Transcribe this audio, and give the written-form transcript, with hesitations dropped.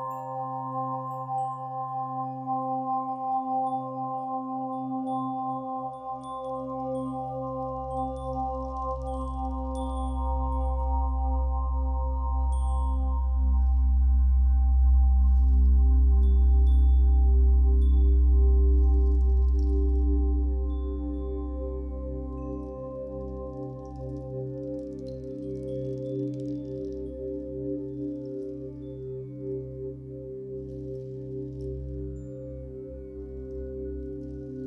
(no speech)